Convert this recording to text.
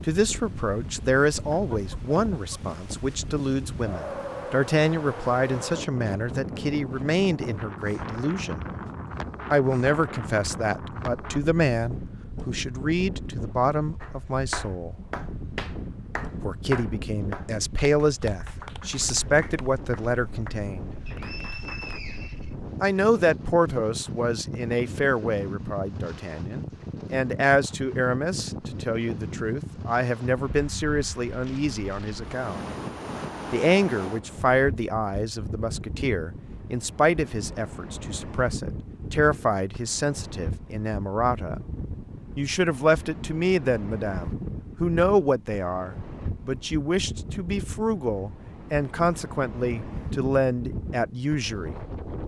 To this reproach there is always one response which deludes women. D'Artagnan replied in such a manner that Kitty remained in her great delusion. I will never confess that, but to the man who should read to the bottom of my soul. Poor Kitty became as pale as death. She suspected what the letter contained. I know that Porthos was in a fair way, replied D'Artagnan. And as to Aramis, to tell you the truth, I have never been seriously uneasy on his account. The anger which fired the eyes of the Musketeer, in spite of his efforts to suppress it, terrified his sensitive inamorata. You should have left it to me then, madame, who know what they are, but you wished to be frugal, and consequently to lend at usury.